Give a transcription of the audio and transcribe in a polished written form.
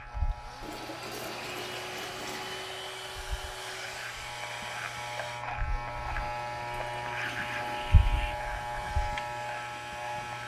(no speech)